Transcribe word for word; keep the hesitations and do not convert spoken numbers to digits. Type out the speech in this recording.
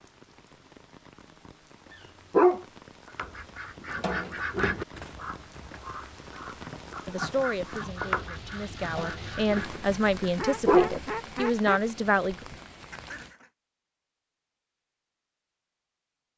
The story of his engagement to Miss Gower, and, as might be anticipated, he was not as devoutly